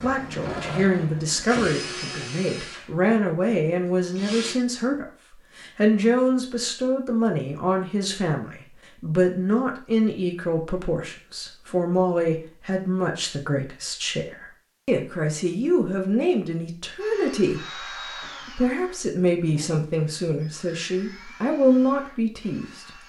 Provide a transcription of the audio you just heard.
Black George, hearing the discovery that had been made, ran away and was never since heard of, and Jones bestowed the money on his family, but not in equal proportions, for Molly had much the greatest share. "Here," cries he, "you have named an eternity." "Perhaps it may be something sooner," says she. "I will not be teased.